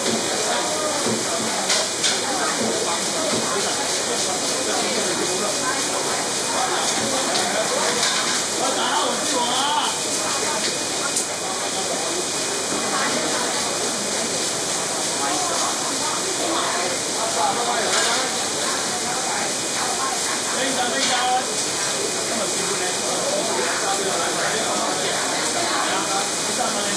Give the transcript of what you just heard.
(no speech)